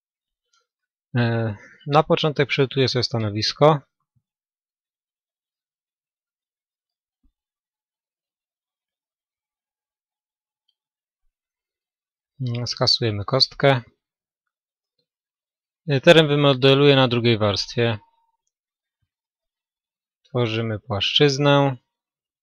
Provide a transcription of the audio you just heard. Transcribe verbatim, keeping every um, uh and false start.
Na początek przygotuję sobie stanowisko. Skasujemy kostkę. Teren wymodeluję na drugiej warstwie. Tworzymy płaszczyznę.